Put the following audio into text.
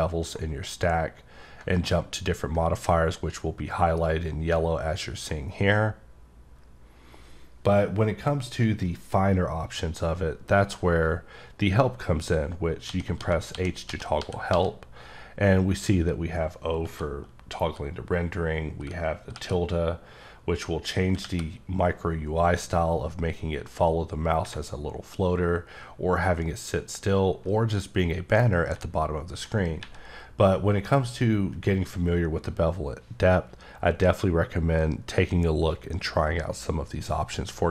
levels in your stack and jump to different modifiers, which will be highlighted in yellow as you're seeing here. But when it comes to the finer options of it, that's where the help comes in, which you can press H to toggle help. And we see that we have O for toggling to rendering. We have the tilde, which will change the micro UI style of making it follow the mouse as a little floater, or having it sit still, or just being a banner at the bottom of the screen. But when it comes to getting familiar with the bevel depth, I definitely recommend taking a look and trying out some of these options for